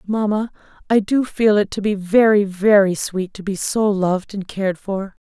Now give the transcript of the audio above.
Mamma, I do feel it to be very, very sweet to be so loved and cared for.